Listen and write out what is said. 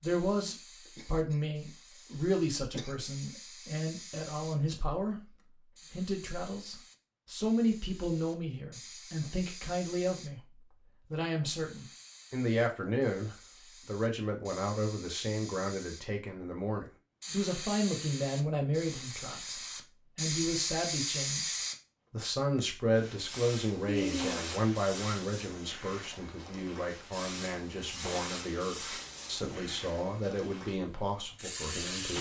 There was, pardon me, really such a person, and at all in his power, hinted Traddles. So many people know me here, and think kindly of me, that I am certain. In the afternoon, the regiment went out over the same ground it had taken in the morning. He was a fine-looking man when I married him, Trots, and he was sadly changed. The sun spread disclosing rays, and one by one regiments burst into view like armed men just born of the earth. Simply saw that it would be impossible for him